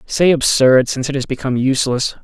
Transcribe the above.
Say absurd, since it has become useless.